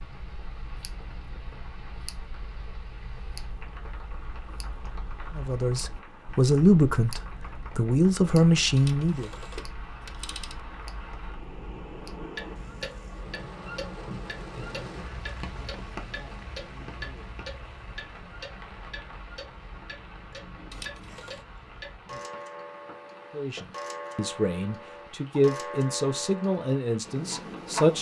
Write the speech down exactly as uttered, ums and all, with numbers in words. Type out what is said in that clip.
Of others was a lubricant the wheels of her machine needed. His reign to give in so signal an instance such